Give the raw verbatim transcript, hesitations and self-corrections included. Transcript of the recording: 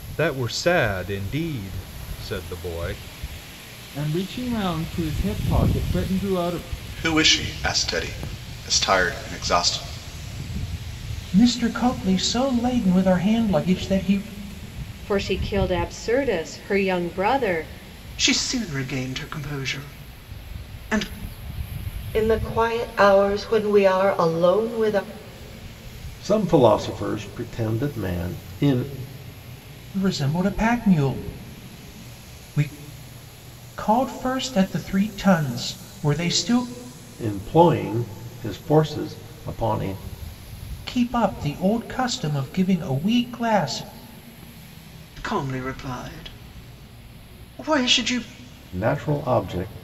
"That were sad, indeed," said the boy. And reaching round to his hip pocket, Breton drew out a... "Who is she?" asked Teddy, as tired and exhausted. "Mister Copley so laden with our hand luggage that he..." "For she killed Absurdus, her young brother." "She soon regained her composure. And..." "In the quiet hours when we are alone with a..." Some philosophers pretend that man, in... resembled a pack mule. "We called first at the Three Tons. Were they still..." employing his forces upon a... "keep up the old custom of giving a wee glass..." calmly replied, "Why should you..." Natural object